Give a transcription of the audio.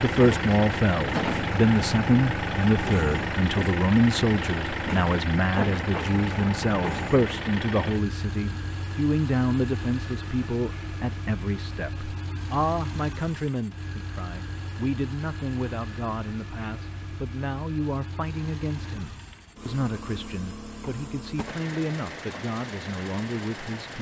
The first wall fell, then the second and the third, until the Roman soldiers, now as mad as the Jews themselves, burst into the holy city, hewing down the defenseless people at every step. "Ah, my countrymen," he cried, "we did nothing without God in the past, but now you are fighting against him." He was not a Christian, but he could see plainly enough that God was no longer with his people.